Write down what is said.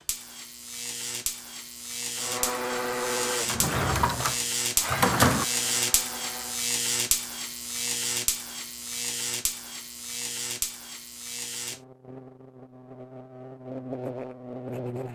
(no speech)